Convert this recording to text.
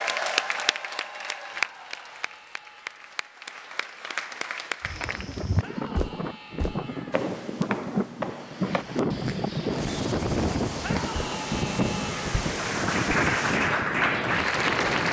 (no speech)